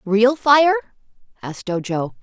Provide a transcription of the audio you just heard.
"Real fire?" asked Dojo.